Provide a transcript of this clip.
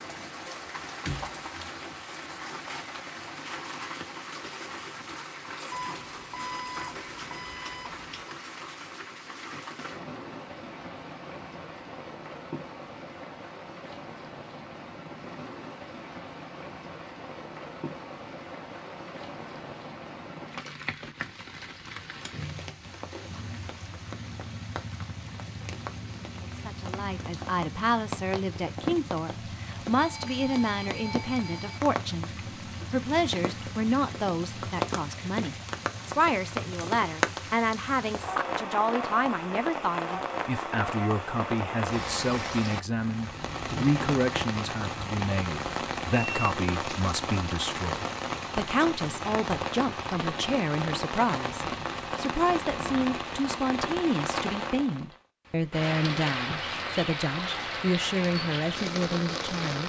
Such a life as Ida Palliser lived at Kingthorpe must be in a manner independent of fortune. Her pleasures were not those that cost money. "Squire sent you a letter, and I'm having such a jolly time I never thought of it." If after your copy has itself been examined, 3 corrections have to be made. That copy must be destroyed. The Countess all but jumped from her chair in her surprise that seemed too spontaneous to be feigned. "There, madame," said the judge, reassuring her as he would a little child.